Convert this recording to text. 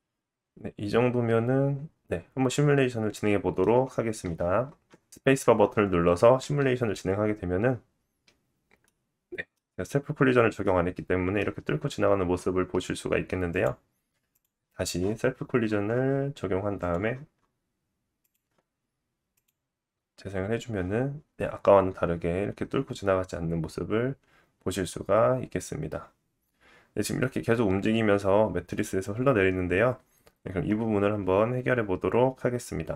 네, 이 정도면은 한번 시뮬레이션을 진행해 보도록 하겠습니다. 스페이스바 버튼을 눌러서 시뮬레이션을 진행하게 되면은 셀프 콜리전을 적용 안 했기 때문에 이렇게 뚫고 지나가는 모습을 보실 수가 있겠는데요. 다시 셀프 콜리전을 적용한 다음에 재생을 해주면은 아까와는 다르게 이렇게 뚫고 지나가지 않는 모습을 보실 수가 있겠습니다. 지금 이렇게 계속 움직이면서 매트리스에서 흘러내리는데요. 그럼 이 부분을 한번 해결해 보도록 하겠습니다.